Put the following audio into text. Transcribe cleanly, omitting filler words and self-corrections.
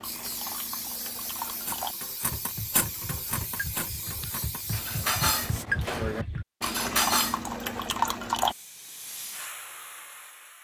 (no speech)